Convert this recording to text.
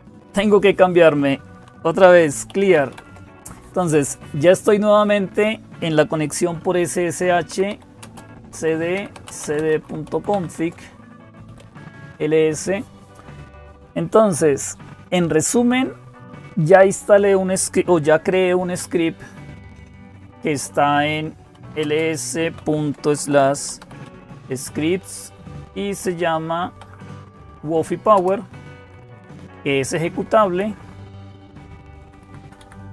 Tengo que cambiarme. Otra vez, clear. Entonces, ya estoy nuevamente en la conexión por SSH cd.config ls. Entonces, en resumen, ya instalé un script, o ya creé un script que está en ls.scripts y se llama Wofi Power, que es ejecutable.